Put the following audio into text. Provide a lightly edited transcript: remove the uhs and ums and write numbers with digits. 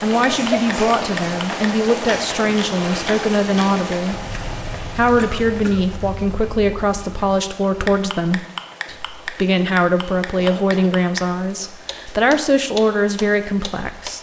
And why should he be brought to them, and be looked at strangely and spoken of inaudibly? Howard appeared beneath, walking quickly across the polished floor towards them. Began Howard abruptly, avoiding Graham's eyes, that our social order is very complex.